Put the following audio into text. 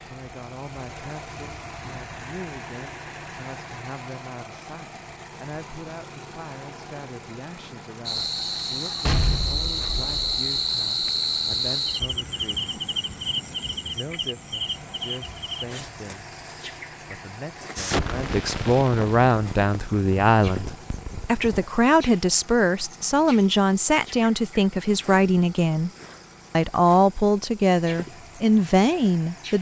I got all my traps new again so as to have them out of sight, and I put out the fire and scattered the ashes around, looking for old Black Deer's tracks, and then sprung a tree. No difference, just the same thing. But the next day I went exploring around down through the island. After the crowd had dispersed, Solomon John sat down to think of his writing again. It all pulled together. In vain the